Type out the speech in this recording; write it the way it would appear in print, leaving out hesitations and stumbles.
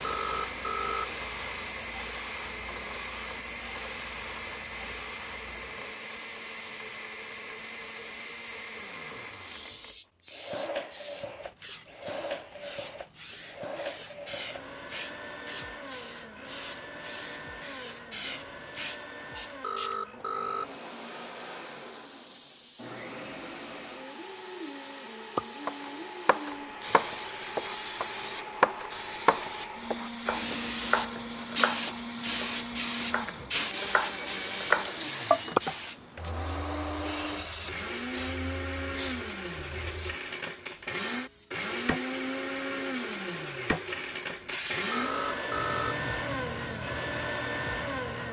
(no speech)